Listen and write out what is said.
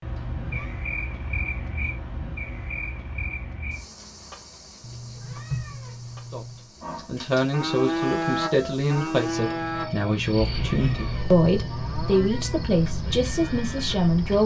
Stopped, and turning so as to look him steadily in the face, said, "Now is your opportunity." They reached the place just as Mrs. Sherman drove